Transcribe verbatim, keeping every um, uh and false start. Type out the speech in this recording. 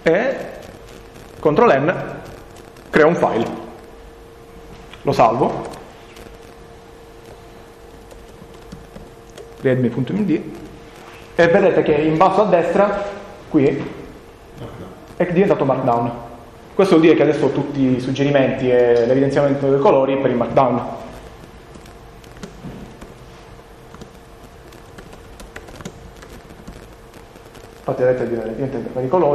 e control N, creo un file, lo salvo, readme.md, e vedete che in basso a destra qui è diventato Markdown. Questo vuol dire che adesso ho tutti i suggerimenti e l'evidenziamento dei colori per il Markdown. Infatti vedete diventa i colori.